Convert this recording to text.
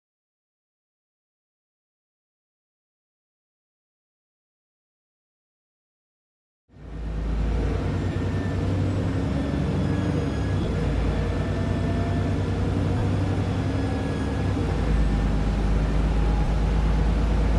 (no speech)